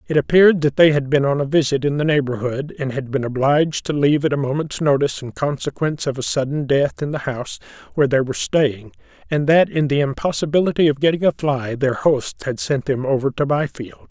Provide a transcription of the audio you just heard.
It appeared that they had been on a visit in the neighborhood, and had been obliged to leave at a moment's notice in consequence of a sudden death in the house where they were staying, and that in the impossibility of getting a fly their hosts had sent them over to Byfield.